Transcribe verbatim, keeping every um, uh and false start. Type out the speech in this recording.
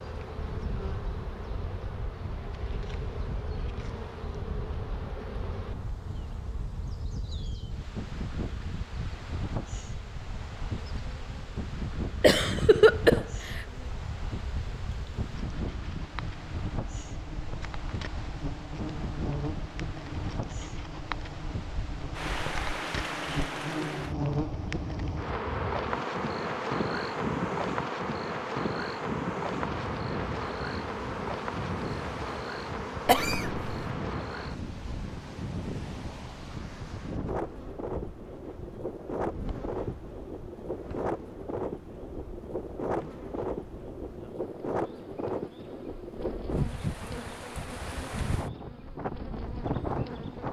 (no speech)